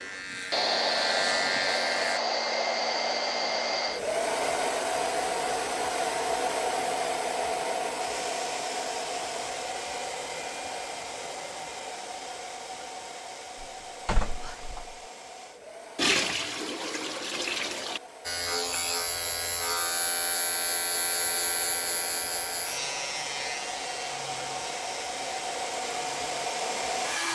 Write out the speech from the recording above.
(no speech)